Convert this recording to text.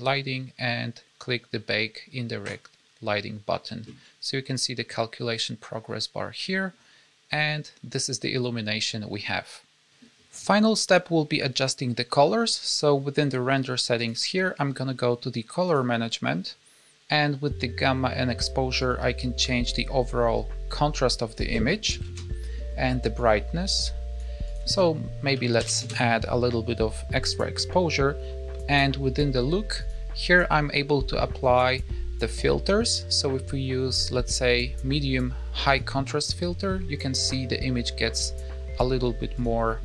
lighting and click the Bake Indirect Lighting button. So you can see the calculation progress bar here, and this is the illumination we have. Final step will be adjusting the colors. So within the render settings here, I'm gonna go to the color management, and with the gamma and exposure, I can change the overall contrast of the image and the brightness. So maybe let's add a little bit of extra exposure, and within the look here I'm able to apply the filters. So if we use, let's say, medium high contrast filter, you can see the image gets a little bit more